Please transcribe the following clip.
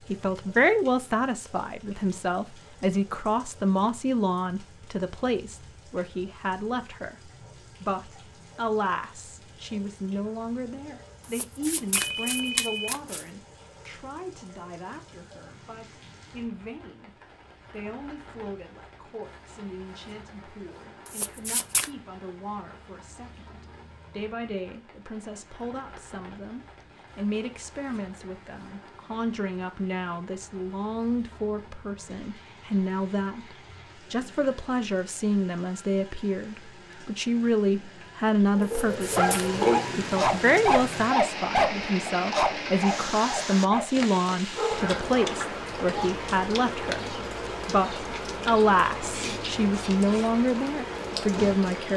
He felt very well satisfied with himself as he crossed the mossy lawn to the place where he had left her. But, alas, she was no longer there. They even sprang into the water and tried to dive after her, but in vain. They only floated like corks in the enchanted pool and could not keep underwater for a second. Day by day, the princess pulled out some of them and made experiments with them, conjuring up now this longed-for person and now that, just for the pleasure of seeing them as they appeared. But she really had another purpose indeed. He felt very well satisfied with himself as he crossed the mossy lawn to the place where he had left her. But, alas, she was no longer there. Forgive my carelessness.